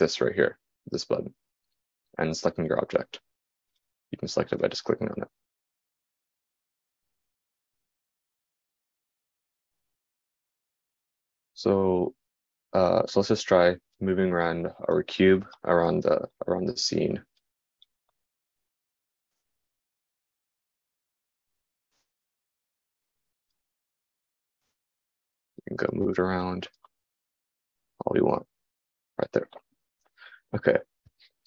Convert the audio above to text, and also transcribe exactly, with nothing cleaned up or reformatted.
this right here, this button, and selecting your object. You can select it by just clicking on it. So, uh, so let's just try moving around our cube around the around the scene. You can go move it around all you want, right there. Okay.